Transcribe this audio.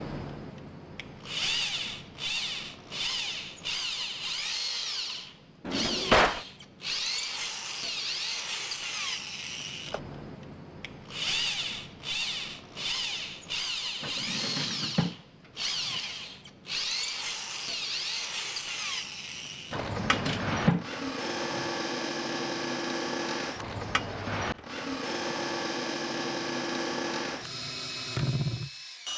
(no speech)